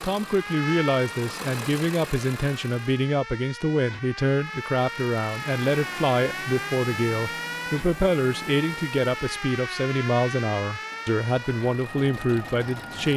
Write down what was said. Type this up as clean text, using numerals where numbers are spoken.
Tom quickly realized this, and giving up his intention of beating up against the wind, he turned the craft around and let it fly before the gale. The propellers, aiding to get up a speed of 70 miles an hour, had been wonderfully improved by the change